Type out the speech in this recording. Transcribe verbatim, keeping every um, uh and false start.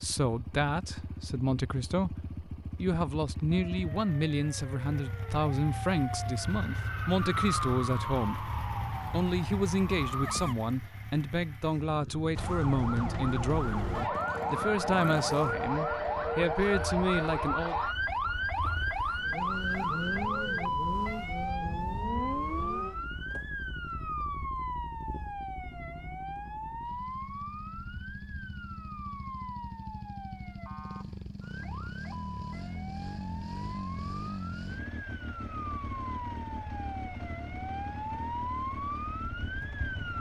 So that, said Monte Cristo, you have lost nearly one million seven hundred thousand francs this month. Monte Cristo was at home. Only he was engaged with someone and begged Danglars to wait for a moment in the drawing room. The first time I saw him, he appeared to me like an old...